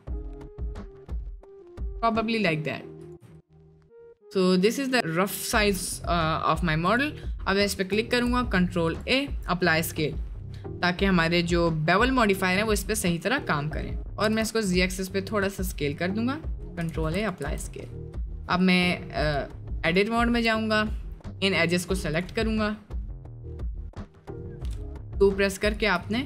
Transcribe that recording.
Probably like that. So this is the rough size of my model. अब मैं इस पर क्लिक करूँगा, Ctrl A, अप्लाई स्केल, ताकि हमारे जो बेवल मॉडिफायर है वो इस पर सही तरह काम करें। और मैं इसको Z एक्सिस पे थोड़ा सा स्केल कर दूँगा, Ctrl A, अप्लाई स्केल। अब मैं एडिट मोड में जाऊँगा, इन एजेस को सेलेक्ट करूँगा, 2 प्रेस करके आपने